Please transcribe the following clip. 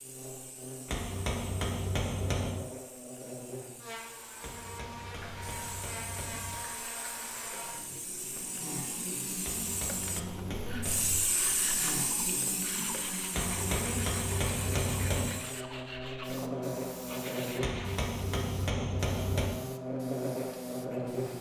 (no speech)